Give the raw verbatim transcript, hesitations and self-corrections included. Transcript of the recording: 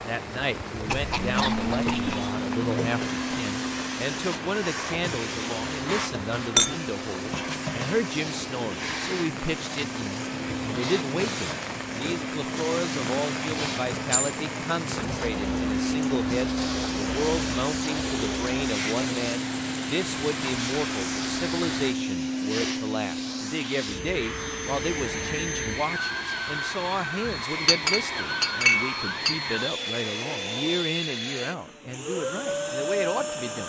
That night, we went down the lightning rod a little after ten, and took one of the candles along and listened under the window hole, and heard Jim snoring, so we pitched it in, and it didn't wake him. These plethores of all human vitality concentrated in a single head, the world mounting to the brain of one man, this would be mortal to civilization were it to last, to dig every day while they was changing watches, and so our hands wouldn't get blistered, and we could keep it up right along, year in and year out, and do it right, and the way it ought to be done.